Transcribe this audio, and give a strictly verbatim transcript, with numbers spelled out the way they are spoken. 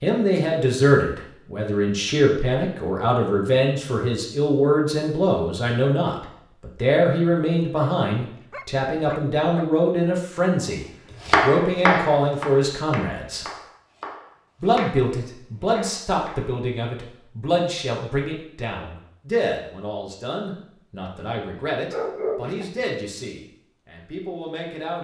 Him they had deserted, whether in sheer panic or out of revenge for his ill words and blows, I know not, but there he remained behind, tapping up and down the road in a frenzy, groping and calling for his comrades. Blood built it, blood stopped the building of it, blood shall bring it down. Dead when all's done, not that I regret it, but he's dead, you see, and people will make it out